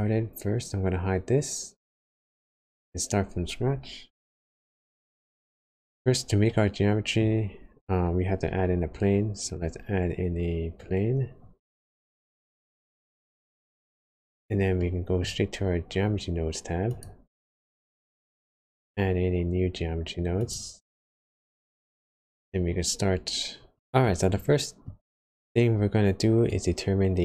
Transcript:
Alright, first I'm going to hide this and start from scratch. First, to make our geometry, we have to add in a plane. So let's add in a plane. And then we can go straight to our geometry nodes tab. Add in a new geometry nodes. And we can start. Alright, so the first thing we're going to do is determine the